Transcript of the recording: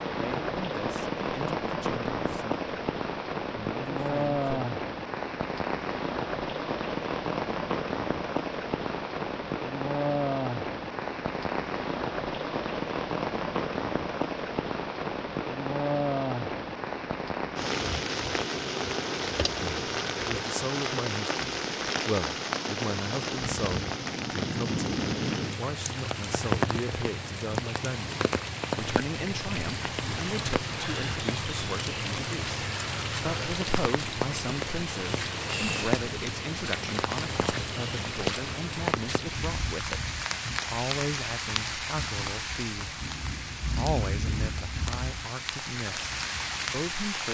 Onde é esse? Onde é que tinha isso? Onde fica? Ah, ah, ah. Posição Lukman History. Well, Lukman, I have been sold to a company. Why should not my soul reappear to guard my family? Returning in triumph, he undertook to introduce this worship into Greece, but was opposed by some princes, who dreaded its introduction on account of the disorder and madness it brought with it. Always acting calculable speed, always amid the high Arctic mists, drove him forth